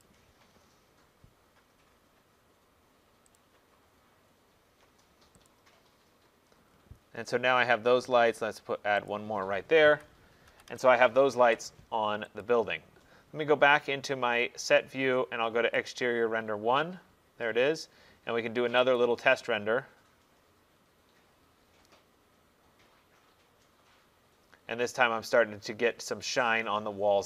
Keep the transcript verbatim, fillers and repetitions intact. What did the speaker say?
And so now I have those lights. Let's put add one more right there. And so I have those lights on the building. Let me go back into my set view and I'll go to exterior render one. There it is. And we can do another little test render. And this time I'm starting to get some shine on the walls